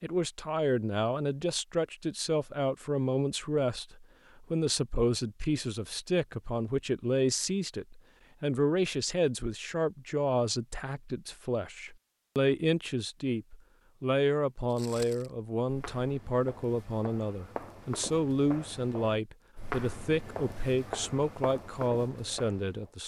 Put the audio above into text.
It was tired now, and had just stretched itself out for a moment's rest, when the supposed pieces of stick upon which it lay seized it, and voracious heads with sharp jaws attacked its flesh. It lay inches deep, layer upon layer of one tiny particle upon another, and so loose and light that a thick, opaque, smoke-like column ascended at the